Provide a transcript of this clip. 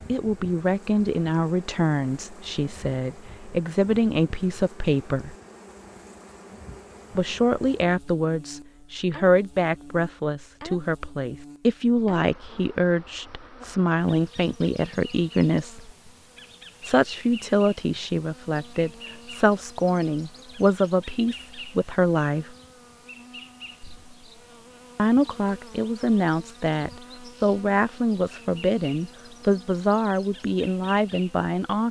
"It will be reckoned in our returns," she said, exhibiting a piece of paper. But shortly afterwards, she hurried back breathless to her place. "If you like," he urged, smiling faintly at her eagerness. Such futility, she reflected, self-scorning, was of a piece with her life. 9 o'clock, it was announced that, though raffling was forbidden, the bazaar would be enlivened by an auction.